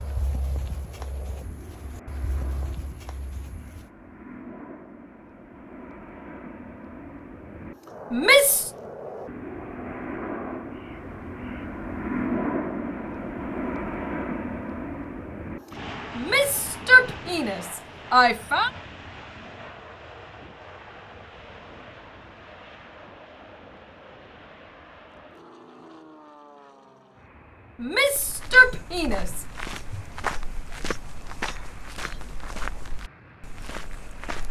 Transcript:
Miss! Mr. Penis, I found... Mr. Penis.